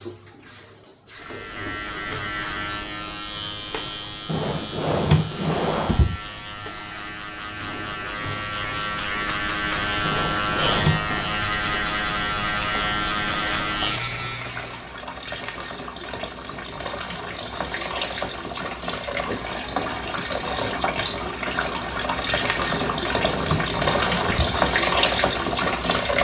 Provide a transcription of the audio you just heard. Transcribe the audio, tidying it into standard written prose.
(no speech)